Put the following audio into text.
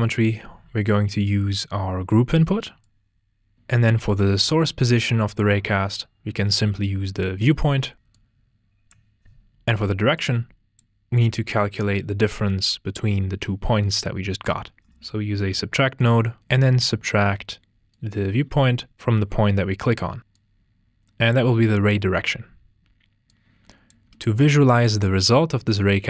geometry, we're going to use our group input. And then for the source position of the raycast, we can simply use the viewpoint. And for the direction, we need to calculate the difference between the 2 points that we just got. So we use a subtract node and then subtract the viewpoint from the point that we click on. And that will be the ray direction. To visualize the result of this raycast,